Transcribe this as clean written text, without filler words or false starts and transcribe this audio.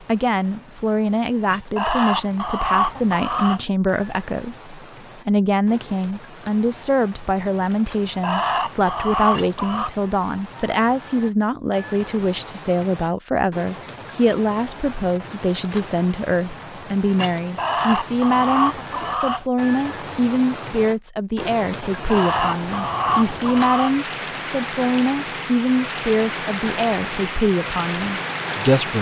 Again, Florina exacted permission to pass the night in the Chamber of Echoes, and again the king, undisturbed by her lamentation, slept without waking till dawn. But as he was not likely to wish to sail about forever, he at last proposed that they should descend to earth, and be married. "You see, madam," said Florina, "even the spirits of the air take pity upon me." "You see, madam," said Florina, "even the spirits of the air take pity upon me." Desperate